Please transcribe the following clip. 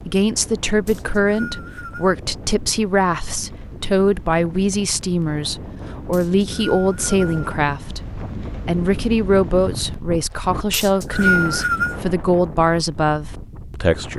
Against the turbid current worked tipsy rafts towed by wheezy steamers or leaky old sailing craft, and rickety rowboats raced cockleshell canoes for the gold bars above. Texture.